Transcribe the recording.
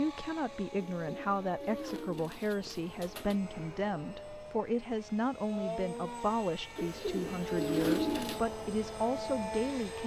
You cannot be ignorant how that execrable heresy has been condemned, for it has not only been abolished these 200 years, but it is also daily